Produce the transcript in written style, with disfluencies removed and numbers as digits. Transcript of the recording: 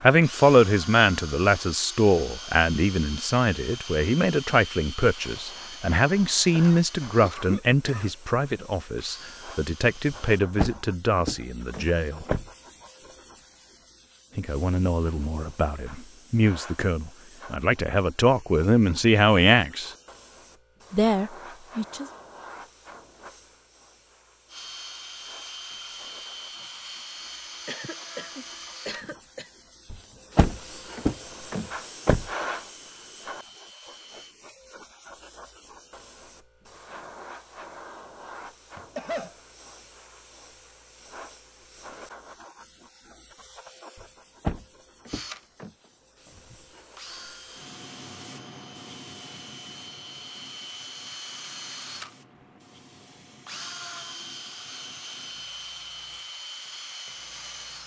Having followed his man to the latter's store, and even inside it, where he made a trifling purchase, and having seen Mr. Grufton enter his private office, the detective paid a visit to Darcy in the jail. "I think I want to know a little more about him," mused the Colonel. "I'd like to have a talk with him and see how he acts." There, you just...